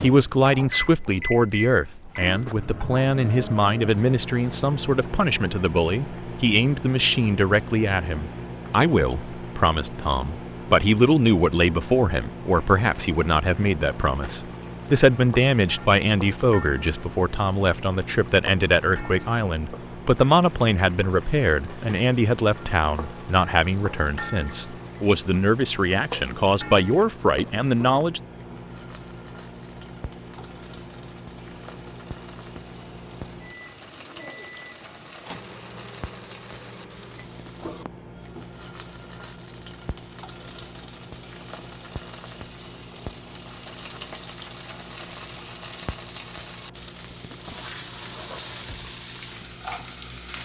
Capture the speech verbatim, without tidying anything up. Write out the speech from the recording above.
He was gliding swiftly toward the earth, and, with the plan in his mind of administering some sort of punishment to the bully, he aimed the machine directly at him. "I will," promised Tom. But he little knew what lay before him, or perhaps he would not have made that promise. This had been damaged by Andy Foger just before Tom left on the trip that ended at Earthquake Island, but the monoplane had been repaired, and Andy had left town, not having returned since. Was the nervous reaction caused by your fright and the knowledge